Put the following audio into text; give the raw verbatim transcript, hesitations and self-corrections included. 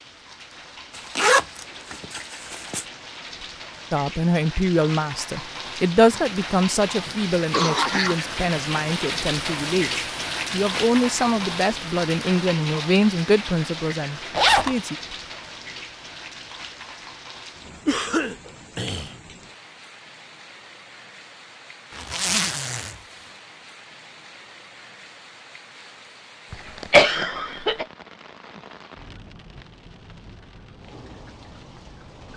And her imperial master. It does not become such a feeble and inexperienced pen as mine to attempt to relate. You have only some of the best blood in England in your veins and good principles and piety.